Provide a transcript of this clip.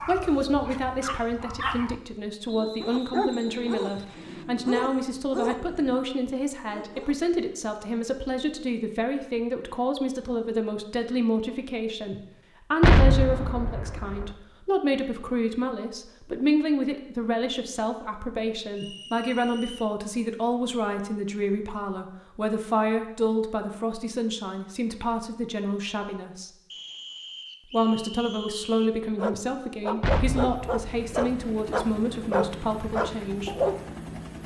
Wycombe was not without this parenthetic vindictiveness towards the uncomplimentary Miller, and now Mrs. Tulliver had put the notion into his head, it presented itself to him as a pleasure to do the very thing that would cause Mr. Tulliver the most deadly mortification, and a pleasure of a complex kind, not made up of crude malice, but mingling with it the relish of self-approbation. Maggie ran on before to see that all was right in the dreary parlour, where the fire, dulled by the frosty sunshine, seemed part of the general shabbiness. While Mr. Tulliver was slowly becoming himself again, his lot was hastening towards its moment of most palpable change.